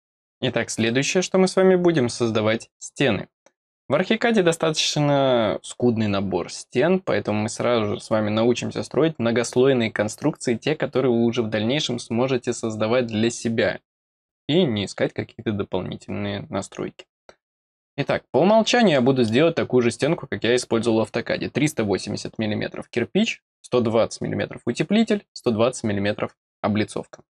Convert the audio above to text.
Итак, следующее, что мы с вами будем создавать стены. В Архикаде достаточно скудный набор стен, поэтому мы сразу же с вами научимся строить многослойные конструкции, те, которые вы уже в дальнейшем сможете создавать для себя и не искать какие-то дополнительные настройки. Итак, по умолчанию я буду сделать такую же стенку, как я использовал в автокаде. 380 мм кирпич, 120 мм утеплитель, 120 мм облицовка.